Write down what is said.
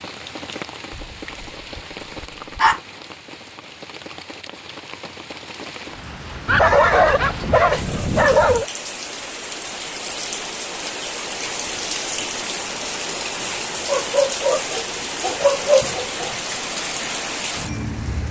(no speech)